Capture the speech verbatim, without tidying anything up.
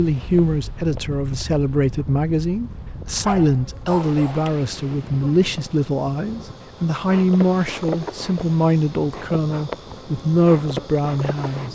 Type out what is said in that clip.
humorous editor of a celebrated magazine, a silent elderly barrister with malicious little eyes, and the highly martial, simple-minded old colonel with nervous brown hands.